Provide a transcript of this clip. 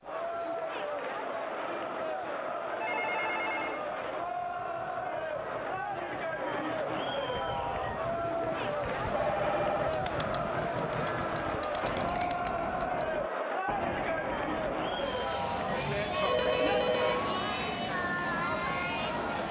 (no speech)